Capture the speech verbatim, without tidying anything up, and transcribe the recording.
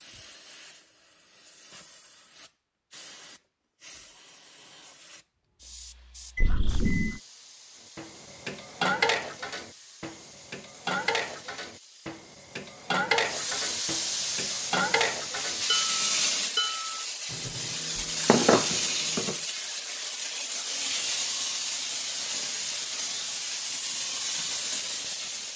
(no speech)